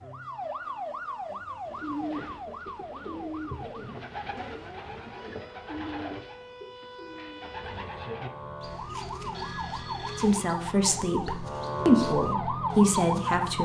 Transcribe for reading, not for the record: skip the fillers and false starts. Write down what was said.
Himself for sleep. He said half to